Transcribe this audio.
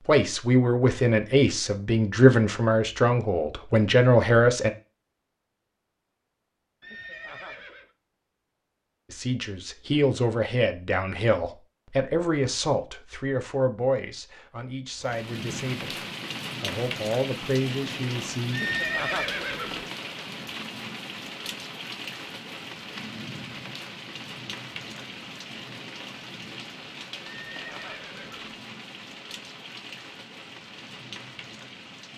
Twice we were within an ace of being driven from our stronghold when General Harris and besiegers heels over head downhill. At every assault, 3 or 4 boys on each side were disabled. I hope all the praises you receive.